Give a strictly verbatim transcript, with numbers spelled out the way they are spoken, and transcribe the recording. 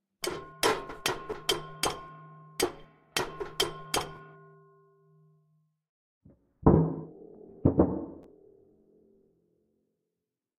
(no speech)